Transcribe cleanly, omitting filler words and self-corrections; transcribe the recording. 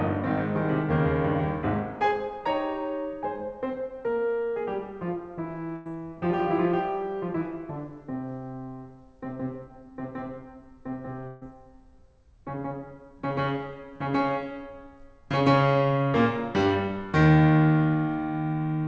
(no speech)